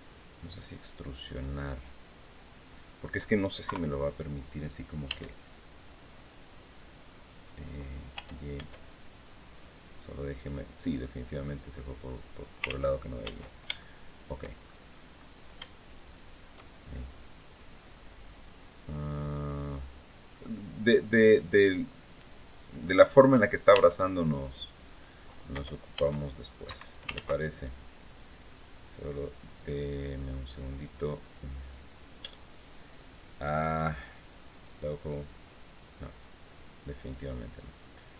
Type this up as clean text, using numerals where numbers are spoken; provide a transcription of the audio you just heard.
No sé si extrusionar. Porque es que no sé si me lo va a permitir así como que solo déjeme. Sí, definitivamente se fue por el lado que no debía. Ok. De la forma en la que está abrazando nos ocupamos después, ¿le parece? Solo déme un segundito. Loco. No, definitivamente no.